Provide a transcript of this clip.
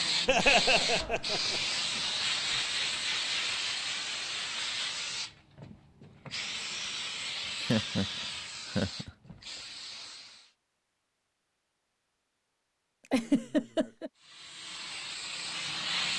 (no speech)